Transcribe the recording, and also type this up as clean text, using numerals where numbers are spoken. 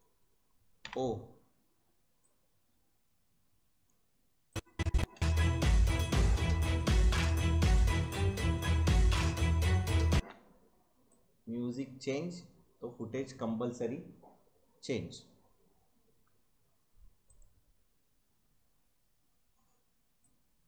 O. Music change, तो footage compulsory change.